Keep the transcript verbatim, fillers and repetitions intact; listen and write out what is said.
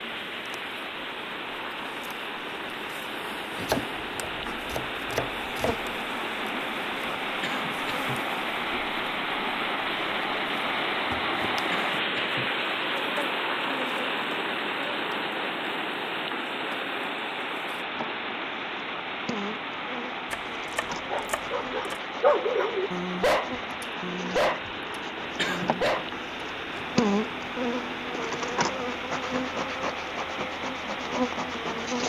(no speech)